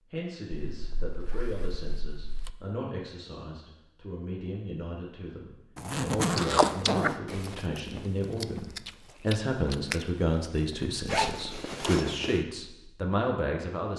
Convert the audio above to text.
Hence it is that the three other senses are not exercised through a medium united to them, but also through imitation in their organ. As happens as regards these two senses. With its sheets, the male bags of other